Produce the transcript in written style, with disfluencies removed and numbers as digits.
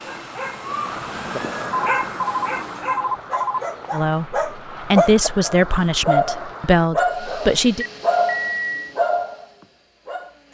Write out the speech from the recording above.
Hello. And this was their punishment. Belled. But she did.